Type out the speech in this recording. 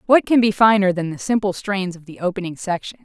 What can be finer than the simple strains of the opening section?